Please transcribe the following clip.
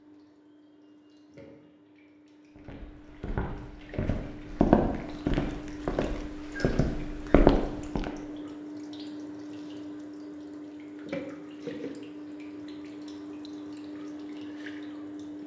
(no speech)